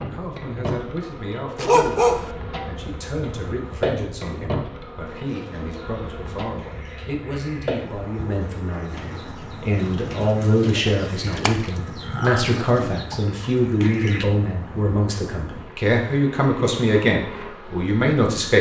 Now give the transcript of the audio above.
Kaufman has outwitted me after all. And she turned to wreak vengeance on him, but he and his brothers were far away. It was indeed a body of men from Nottingham, and although the sheriff was not with them, Master Carfax and a few of the Weave and Bowmen were amongst the company. Care how you come across me again, or you may not escape